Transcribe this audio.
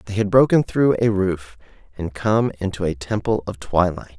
They had broken through a roof and come into a temple of twilight.